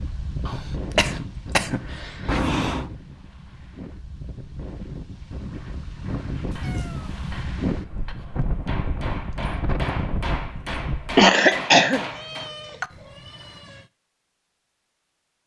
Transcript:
(no speech)